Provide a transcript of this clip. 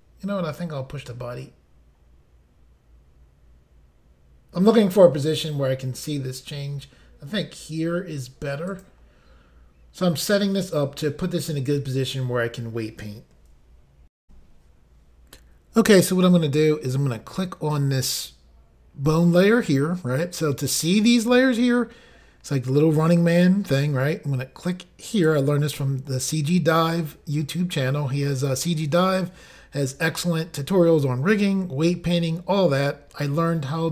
You know what? I think I'll push the body. I'm looking for a position where I can see this change. I think here is better. So I'm setting this up to put this in a good position where I can weight paint. Okay, so what I'm going to do is I'm going to click on this bone layer here, right? So to see these layers here, it's like the little Running Man thing, right? I'm going to click here. I learned this from the CG Dive YouTube channel. He has CG Dive, has excellent tutorials on rigging, weight painting, all that. I learned how